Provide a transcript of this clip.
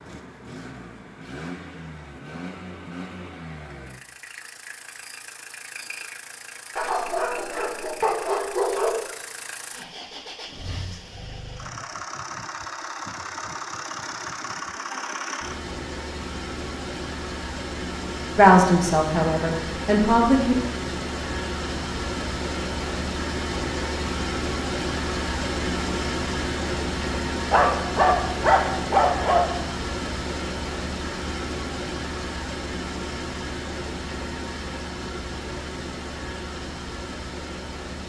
Roused himself, however, and promptly